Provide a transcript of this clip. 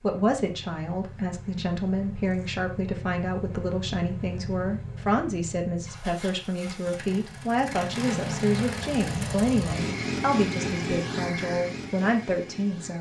"What was it, child?" asked the gentleman, peering sharply to find out what the little shiny things were. "Phronsie," said Mrs. Pepper, springing to her feet. "Why, I thought she was upstairs with Jane. Well, anyway, I'll be just as big," cried Joel, "when I'm 13, so